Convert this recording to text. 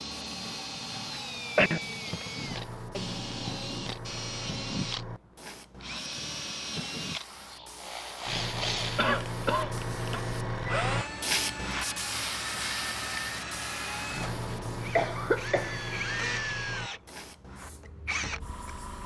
(no speech)